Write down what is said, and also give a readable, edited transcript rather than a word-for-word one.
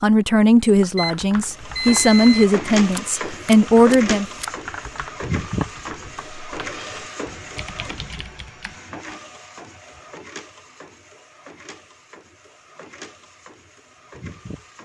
On returning to his lodgings, he summoned his attendants and ordered them